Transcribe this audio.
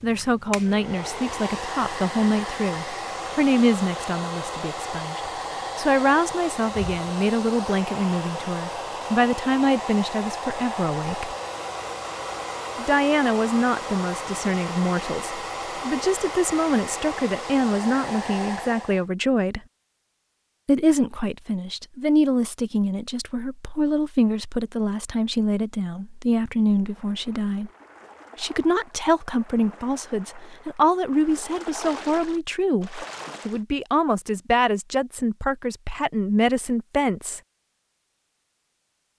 Their so-called night nurse sleeps like a top the whole night through. Her name is next on the list to be expunged. So I roused myself again and made a little blanket removing tour, and by the time I had finished I was forever awake. Diana was not the most discerning of mortals, but just at this moment it struck her that Anne was not looking exactly overjoyed. "It isn't quite finished. The needle is sticking in it just where her poor little fingers put it the last time she laid it down, the afternoon before she died. She could not tell comforting falsehoods, and all that Ruby said was so horribly true. It would be almost as bad as Judson Parker's patent medicine fence."